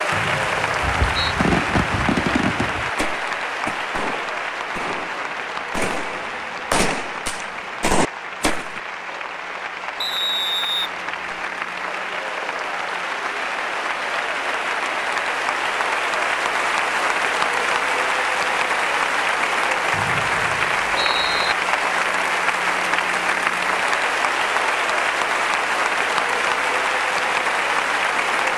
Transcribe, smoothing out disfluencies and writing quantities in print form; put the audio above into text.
(no speech)